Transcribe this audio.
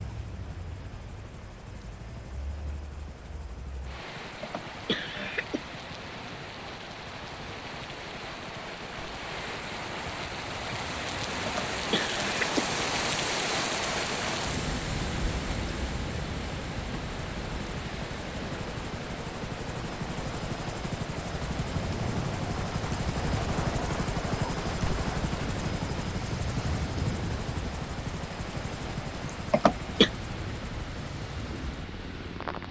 (no speech)